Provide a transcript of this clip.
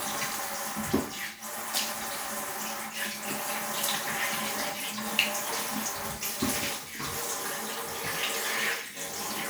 (no speech)